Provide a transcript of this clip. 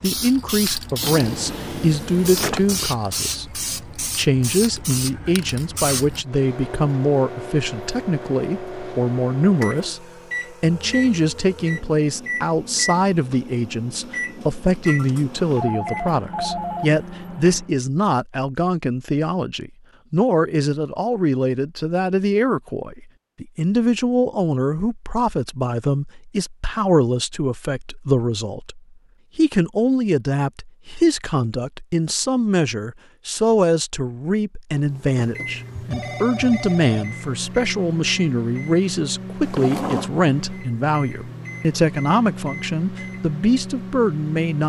The increase of rents is due to two causes: changes in the agents by which they become more efficient technically, or more numerous, and changes taking place outside of the agents affecting the utility of the products. Yet, this is not Algonquin theology, nor is it at all related to that of the Iroquois. The individual owner who profits by them is powerless to affect the result. He can only adapt his conduct in some measure so as to reap an advantage. An urgent demand for special machinery raises quickly its rent in value. Its economic function, the beast of burden may not